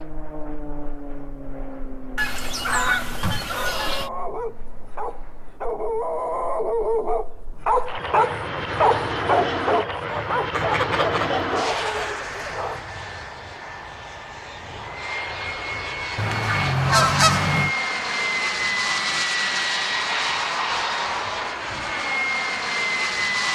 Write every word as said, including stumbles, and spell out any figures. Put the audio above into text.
(no speech)